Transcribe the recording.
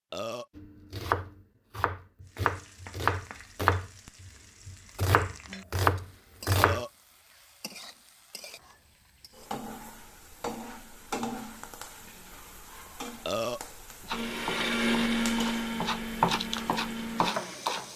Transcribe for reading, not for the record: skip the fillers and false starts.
(no speech)